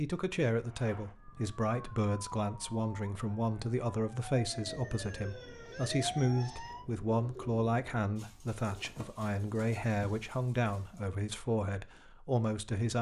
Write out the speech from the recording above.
He took a chair at the table, his bright bird's glance wandering from one to the other of the faces opposite him, as he smoothed, with one claw-like hand, the thatch of iron-grey hair which hung down over his forehead, almost to his